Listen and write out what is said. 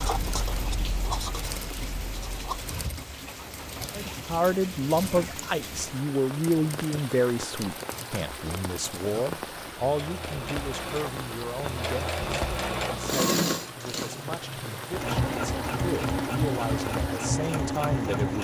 Hard-hearted lump of ice, you were really being very sweet. You can't win this war. All you can do is curb your own destiny. With as much conviction as you could, realizing at the same time that it was